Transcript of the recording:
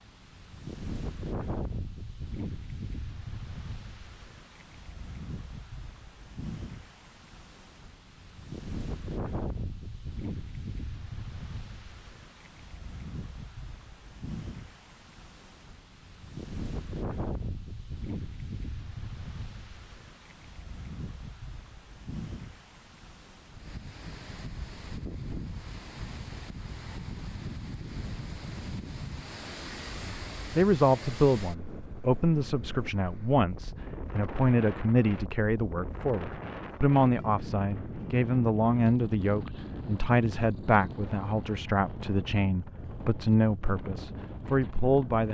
They resolved to build one, opened the subscription at once, and appointed a committee to carry the work forward. Put him on the offside, gave him the long end of the yoke, and tied his head back with a halter strap to the chain, but to no purpose, for he pulled by the